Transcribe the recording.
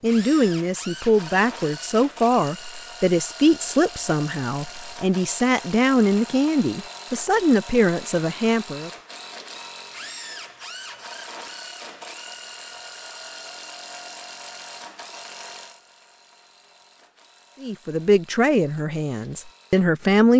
In doing this, he pulled backwards so far that his feet slipped somehow, and he sat down in the candy. The sudden appearance of a hamper with a big tray in her hands. Then her family